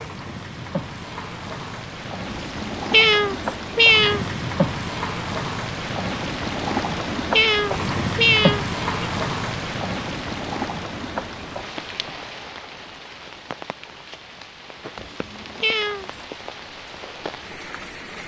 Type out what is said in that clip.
Meow, meow. Meow, meow. Meow.